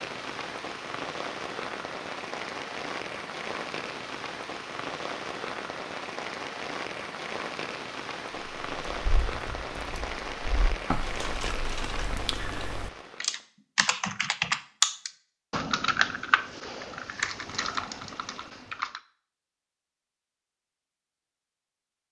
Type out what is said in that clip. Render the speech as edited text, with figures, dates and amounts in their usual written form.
(no speech)